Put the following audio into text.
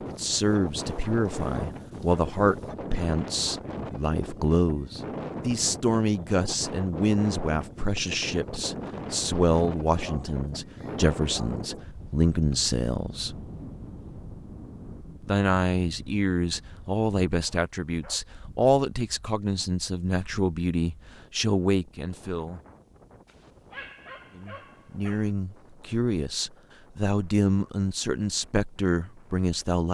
it serves to purify, while the heart pants, life glows. These stormy gusts and winds waft precious ships, swell Washington's, Jefferson's, Lincoln's sails. Thine eyes, ears, all thy best attributes, all that takes cognizance of natural beauty, shall wake and fill. Nearing, curious, thou dim, uncertain spectre, bringest thou light.